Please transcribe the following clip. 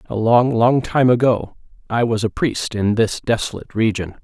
A long, long time ago, I was a priest in this desolate region.